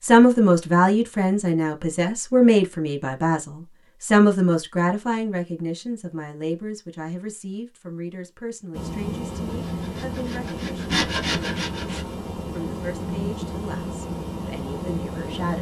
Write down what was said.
Some of the most valued friends I now possess were made for me by Basil. Some of the most gratifying recognitions of my labors which I have received from readers personally strangers to me have been recognitions from the first page to the last of any of the Mirror Shadows.